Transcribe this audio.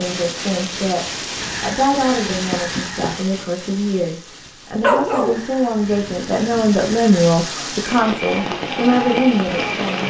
in this same step. I died out of the mannequin stuff in the course of years, and the house had been so long vacant that no one but Lemuel, the consul, remembered any of its plans.